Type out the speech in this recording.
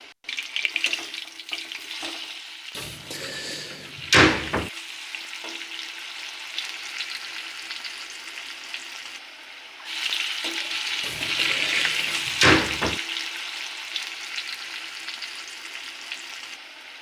(no speech)